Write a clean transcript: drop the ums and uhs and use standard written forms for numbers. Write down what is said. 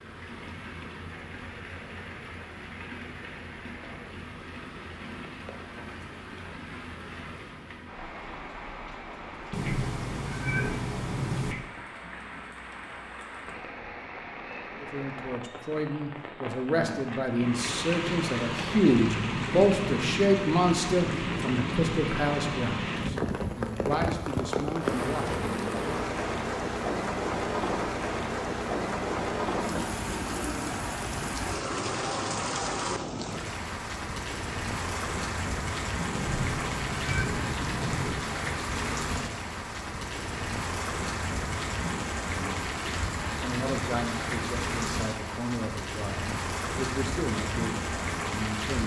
Towards Croydon, was arrested by the insurgents of a huge, bolster-shaped monster from the Crystal Palace grounds. Obliged to dismount and watch. Another giant was just inside the corner of the trial, which was still not good.